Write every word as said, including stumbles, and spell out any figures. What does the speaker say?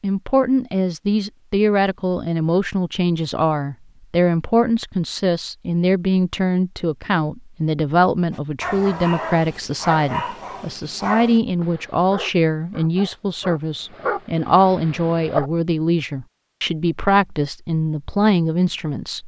Important as these theoretical and emotional changes are, their importance consists in their being turned to account in the development of a truly democratic society, a society in which all share in useful service and all enjoy a worthy leisure, should be practiced in the playing of instruments,